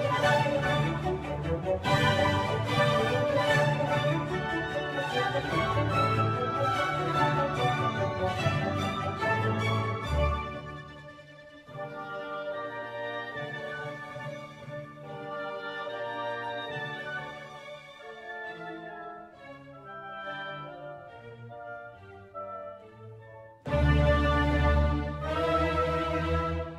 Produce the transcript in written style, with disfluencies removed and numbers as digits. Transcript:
(no speech)